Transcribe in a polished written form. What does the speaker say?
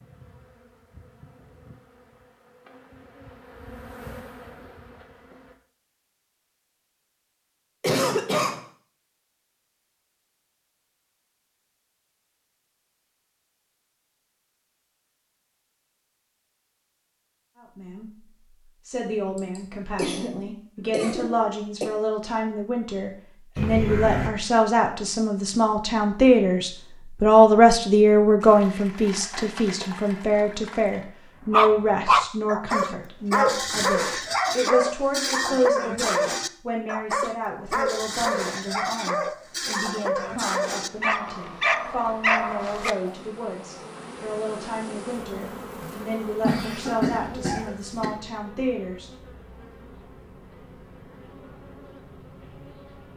"Ma'am," said the old man compassionately, "we get into lodgings for a little time in the winter, and then we let ourselves out to some of the small town theatres, but all the rest of the year we're going from feast to feast and from fair to fair. No rest nor comfort, not a bit." It was towards the close of the day when Mary set out with her little bundle under her arm and began to climb up the mountain, following the narrow road to the woods. For a little time in the winter, and then we let ourselves out to some of the small town theatres.